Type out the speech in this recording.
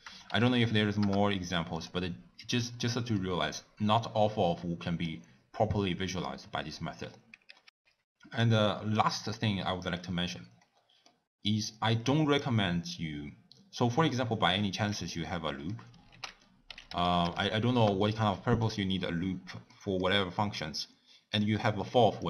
I don't know if there's more examples, but just to realize, not all 4 of can be properly visualized by this method. And the last thing I would like to mention is I don't recommend you. So for example, by any chances you have a loop. I don't know what kind of purpose you need a loop for whatever functions, and you have a for